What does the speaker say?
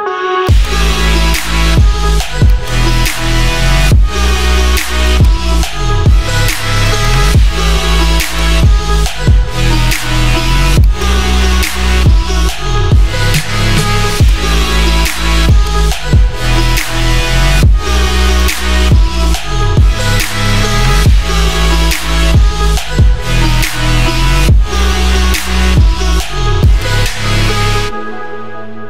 (no speech)